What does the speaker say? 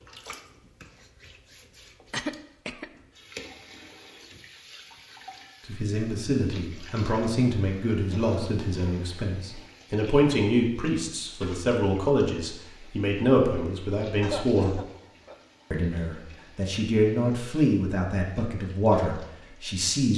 his imbecility and promising to make good his loss at his own expense. In appointing new priests for the several colleges, he made no appointments without being sworn. In her that she dared not flee without that bucket of water. She seized